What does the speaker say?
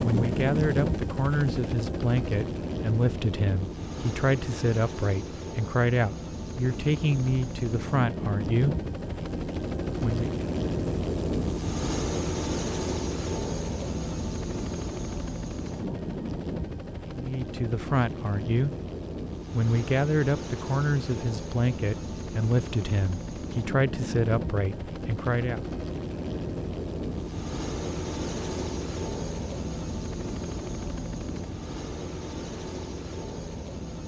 When we gathered up the corners of his blanket and lifted him, he tried to sit upright, and cried out, "You're taking me to the front, aren't you?" When we gathered up the corners of his blanket and lifted him, he tried to sit upright, and cried out,